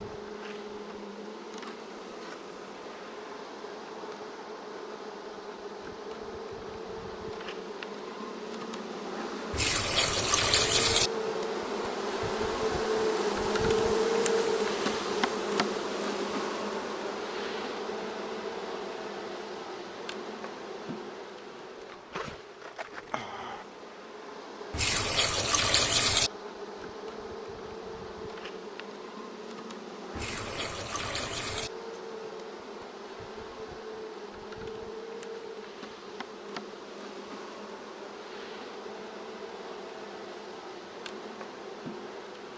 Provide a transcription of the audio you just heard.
(no speech)